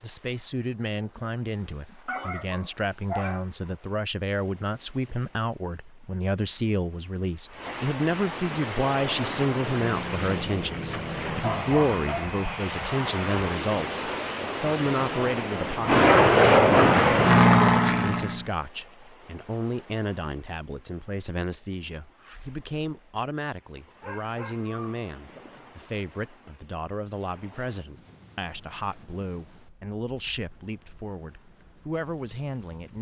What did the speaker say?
The spacesuited man climbed into it and began strapping down so that the rush of air would not sweep him outward when the other SEAL was released. He had never figured why she singled him out for her attentions. He gloried in both those attentions and the results. Feldman operated with a pocket of steel, expensive scotch, and only anodyne tablets in place of anesthesia. He became, automatically, a rising young man, the favorite of the daughter of the lobby president. Flashed a hot blue, and the little ship leaped forward. Whoever was handling it